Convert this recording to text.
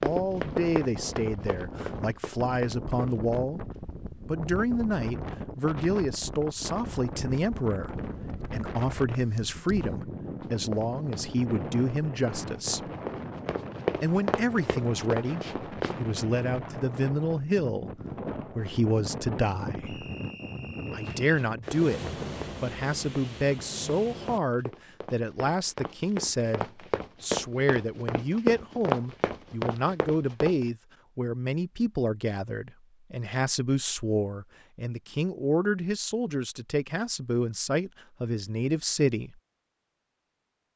All day they stayed there, like flies upon the wall. But during the night Virgilius stole softly to the emperor, and offered him his freedom as long as he would do him justice. And when everything was ready, he was led out to the Viminal Hill, where he was to die. I dare not do it, but Hassebu begged so hard that at last the king said, "Swear that when you get home you will not go to bathe where many people are gathered." And Hassebu swore, and the king ordered his soldiers to take Hassebu in sight of his native city.